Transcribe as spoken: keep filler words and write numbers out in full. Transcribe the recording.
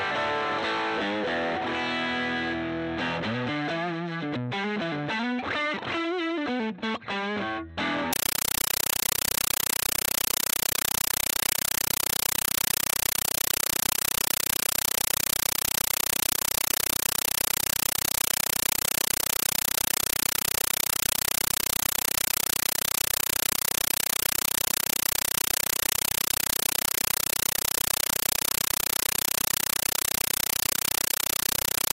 (no speech)